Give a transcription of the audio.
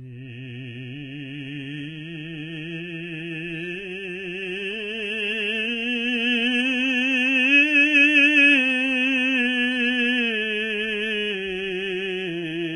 (no speech)